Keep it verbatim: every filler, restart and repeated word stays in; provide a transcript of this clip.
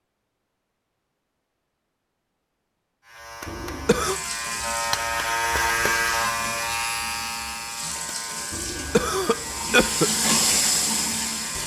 (no speech)